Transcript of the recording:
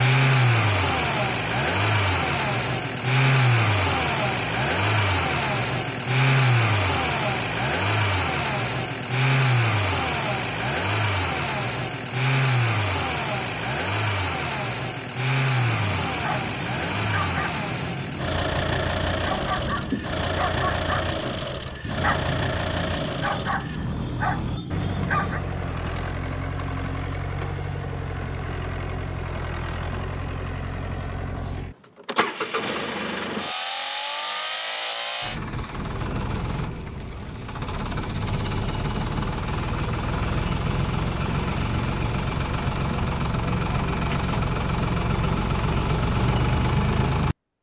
(no speech)